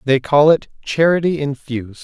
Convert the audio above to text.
They call it charity infused.